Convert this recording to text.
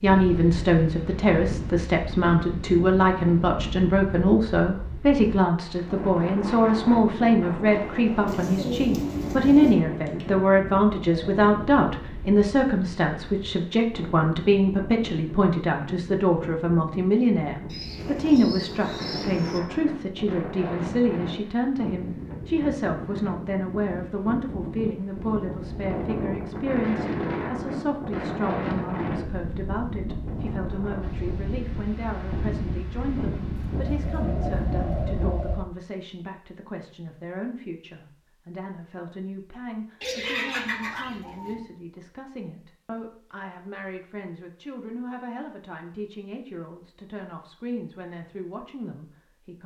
The uneven stones of the terrace the steps mounted to were lichen blotched and broken also. Betty glanced at the boy and saw a small flame of red creep up on his cheek. But in any event there were advantages without doubt in the circumstance which subjected one to being perpetually pointed out as the daughter of a multimillionaire. Bettina was struck with the painful truth that she looked even silly as she turned to him. She herself was not then aware of the wonderful feeling the poor little spare figure experienced as her softly strong arm was curved about it. She felt a momentary relief when Darrow presently joined them, but his coming served only to draw the conversation back to the question of their own future, and Anna felt a new pang as she heard him calmly and lucidly discussing it. "Oh, I have married friends with children who have a hell of a time teaching 8-year-olds to turn off screens when they're through watching them,"